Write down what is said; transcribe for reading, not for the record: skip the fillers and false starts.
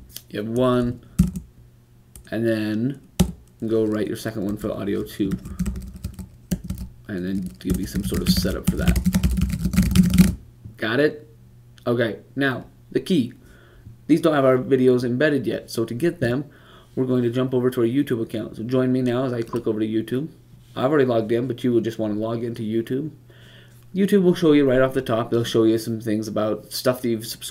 You have 1, and then go write your second one for audio 2, and then give you some sort of setup for that. Got it? Okay, now the key. These don't have our videos embedded yet, so to get them, we're going to jump over to our YouTube account. So join me now as I click over to YouTube. I've already logged in, but you will just want to log into YouTube. YouTube will show you right off the top. They'll show you some things about stuff that you've subscribed